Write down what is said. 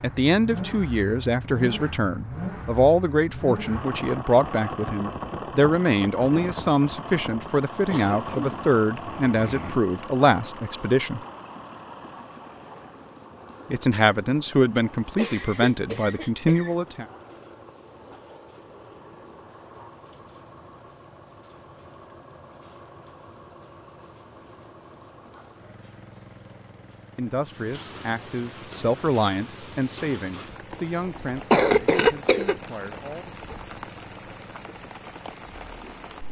At the end of 2 years after his return, of all the great fortune which he had brought back with him, there remained only a sum sufficient for the fitting out of a third, and as it proved, a last expedition. Its inhabitants, who had been completely prevented by the continual attack industrious, active, self-reliant, and saving, the young prince had soon acquired all